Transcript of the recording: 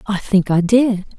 I think I did.